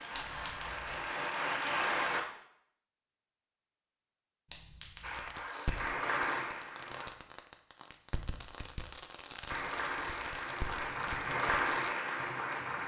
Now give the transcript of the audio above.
(no speech)